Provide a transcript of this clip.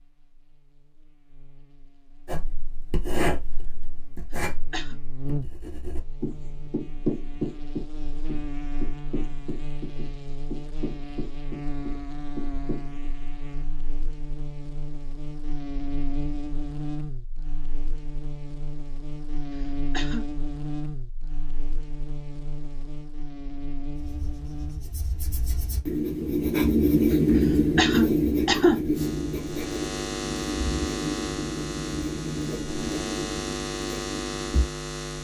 (no speech)